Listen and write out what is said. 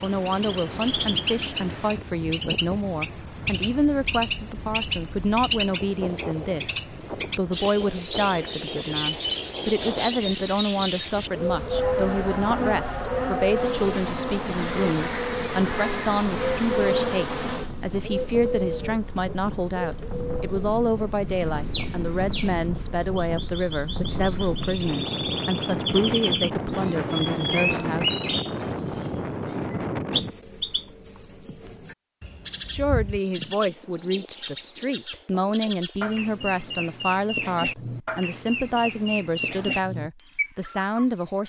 Onawandah will hunt and fish and fight for you, but no more. And even the request of the parson could not win obedience in this, though the boy would have died for the good man. But it was evident that Onawandah suffered much, though he would not rest, forbade the children to speak of his wounds, and pressed on with feverish haste, as if he feared that his strength might not hold out. It was all over by daylight, and the red men sped away up the river with several prisoners, and such booty as they could plunder from the deserted houses. Assuredly his voice would reach the street, moaning and beating her breast on the fireless hearth, and the sympathizing neighbours stood about her. The sound of a horse